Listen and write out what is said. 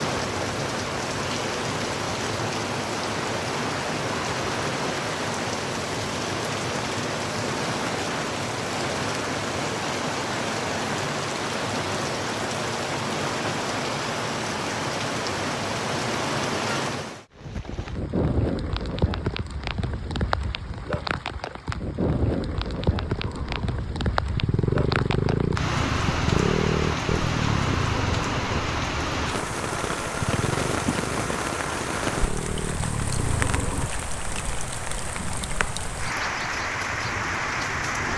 (no speech)